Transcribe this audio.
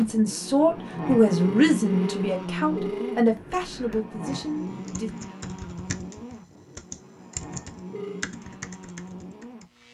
and sort who has risen to be a count and a fashionable physician.